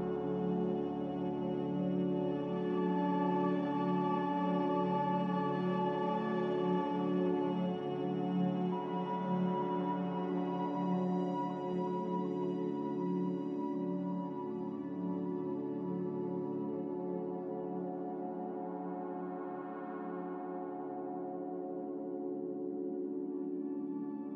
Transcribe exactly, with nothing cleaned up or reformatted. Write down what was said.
(no speech)